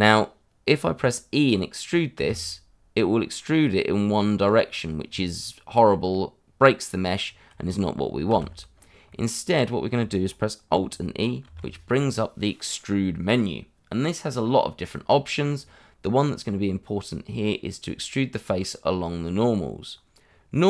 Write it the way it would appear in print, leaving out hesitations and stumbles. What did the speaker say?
Now, if I press E and extrude this, it will extrude it in one direction, which is horrible, breaks the mesh, and is not what we want. Instead, what we're going to do is press Alt and E, which brings up the extrude menu. And this has a lot of different options. The one that's going to be important here is to extrude the face along the normals.